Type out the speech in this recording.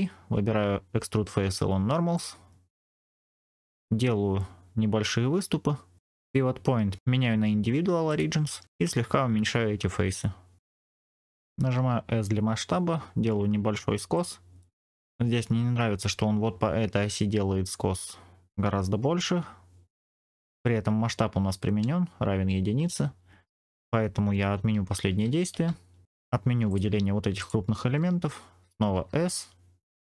Выбираю Extrude Face Along Normals. Делаю небольшие выступы. Pivot Point меняю на Individual Origins и слегка уменьшаю эти фейсы. Нажимаю S для масштаба, делаю небольшой скос. Здесь мне не нравится, что он вот по этой оси делает скос гораздо больше. При этом масштаб у нас применен, равен единице. Поэтому я отменю последнее действие. Отменю выделение вот этих крупных элементов. Снова S.